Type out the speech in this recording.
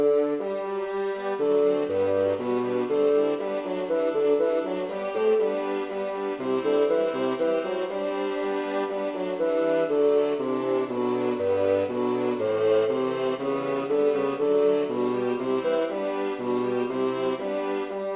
(no speech)